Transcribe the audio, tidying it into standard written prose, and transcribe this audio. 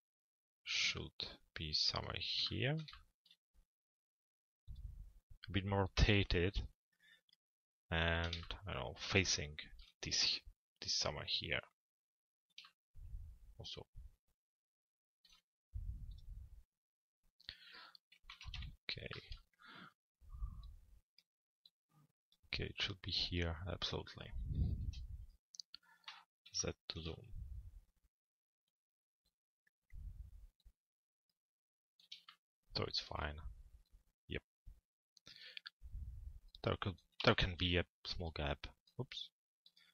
should be somewhere here. A bit more rotated, and I don't know, facing this somewhere here. Also. Okay. Okay, it should be here, absolutely. Z to zoom. So it's fine. Yep. There can be a small gap. Oops.